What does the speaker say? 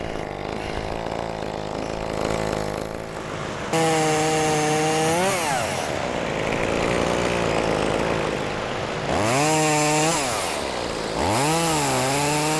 (no speech)